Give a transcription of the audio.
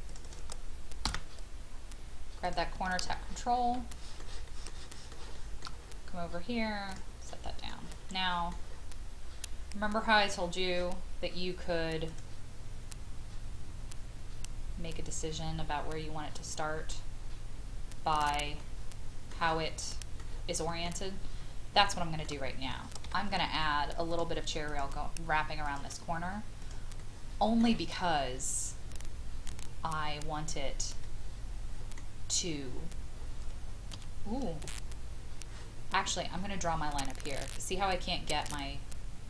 Grab that corner, tap Control. Come over here, set that down. Now, remember how I told you that you could make a decision about where you want it to start by how it is oriented? That's what I'm going to do right now. I'm going to add a little bit of cherry rail wrapping around this corner, only because I want it to, actually I'm going to draw my line up here. See how I can't get my